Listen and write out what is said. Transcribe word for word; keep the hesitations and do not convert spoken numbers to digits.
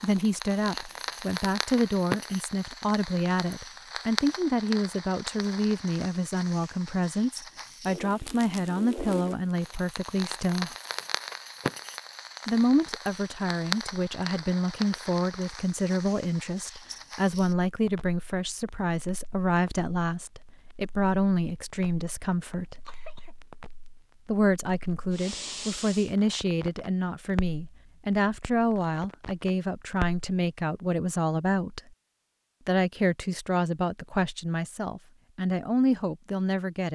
Then he stood up, went back to the door and sniffed audibly at it, and thinking that he was about to relieve me of his unwelcome presence, I dropped my head on the pillow and lay perfectly still. The moment of retiring, to which I had been looking forward with considerable interest, as one likely to bring fresh surprises, arrived at last. It brought only extreme discomfort. The words, I concluded, were for the initiated and not for me, and after a while I gave up trying to make out what it was all about. That I cared two straws about the question myself, and I only hope they'll never get it.